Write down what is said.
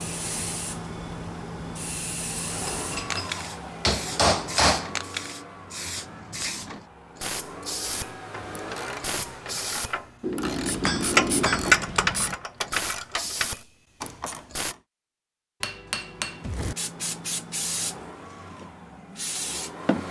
(no speech)